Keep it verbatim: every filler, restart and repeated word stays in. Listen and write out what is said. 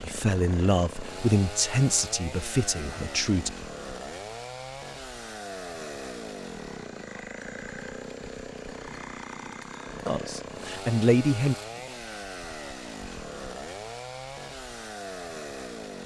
fell in love with intensity befitting her Trude. And Lady Hen